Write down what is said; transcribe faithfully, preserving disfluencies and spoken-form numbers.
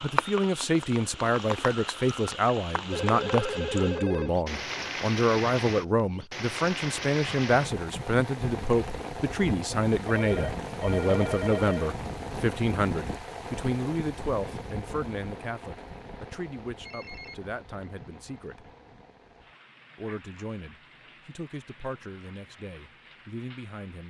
But the feeling of safety inspired by Frederick's faithless ally was not destined to endure long. On their arrival at Rome, the French and Spanish ambassadors presented to the Pope the treaty signed at Granada on the eleventh of November, fifteen hundred, between Louis the Twelfth and Ferdinand the Catholic, a treaty which up to that time had been secret. Ordered to join it, he took his departure the next day, leaving behind him